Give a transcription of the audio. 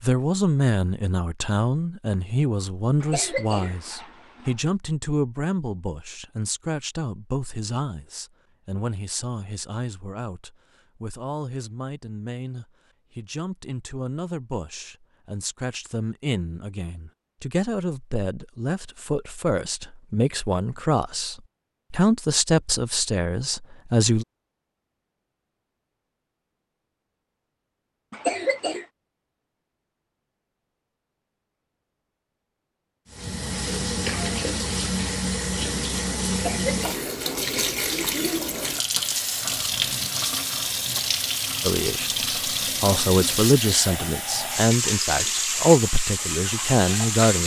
There was a man in our town, and he was wondrous wise. He jumped into a bramble bush and scratched out both his eyes. And when he saw his eyes were out, with all his might and main, he jumped into another bush and scratched them in again. To get out of bed, left foot first makes one cross. Count the steps of stairs as you also its religious sentiments, and in fact all the particulars you can regarding it.